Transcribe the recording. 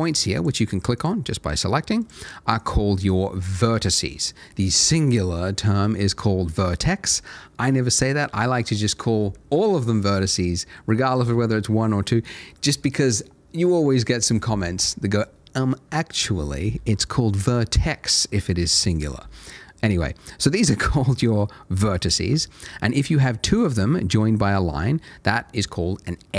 points here, which you can click on just by selecting, are called your vertices. The singular term is called vertex. I never say that. I like to just call all of them vertices, regardless of whether it's 1 or 2, just because you always get some comments that go, actually, it's called vertex if it is singular. Anyway, so these are called your vertices, and if you have 2 of them joined by a line, that is called an